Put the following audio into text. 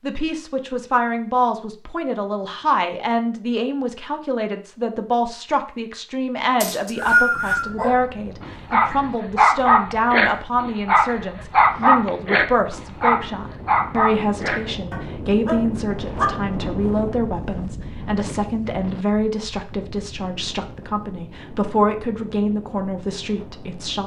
The piece which was firing balls was pointed a little high, and the aim was calculated so that the ball struck the extreme edge of the upper crest of the barricade and crumbled the stone down upon the insurgents, mingled with bursts of grapeshot. Very hesitation gave the insurgents time to reload their weapons, and a second and very destructive discharge struck the company before it could regain the corner of the street its shot